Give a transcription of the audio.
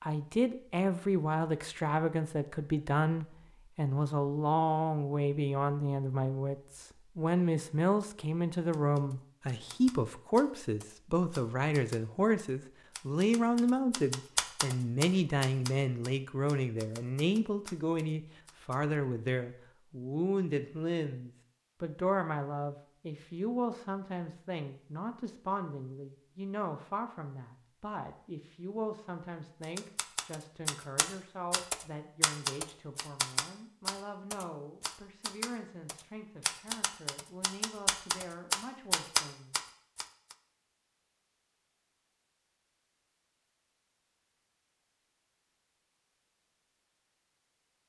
I did every wild extravagance that could be done and was a long way beyond the end of my wits when Miss Mills came into the room. A heap of corpses, both of riders and horses, lay round the mountain, and many dying men lay groaning there, unable to go any farther with their wounded limbs. But Dora, my love, if you will sometimes think, not despondingly, far from that, but if you will sometimes think, just to encourage yourself, that you're engaged to a poor man, my love, no. Perseverance and strength of character will enable us to bear much worse things.